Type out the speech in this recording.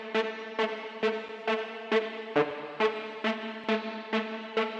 (no speech)